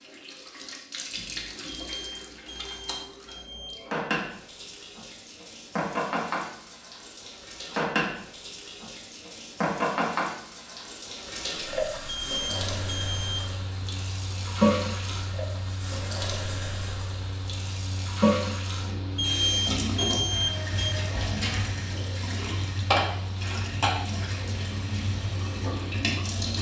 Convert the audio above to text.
(no speech)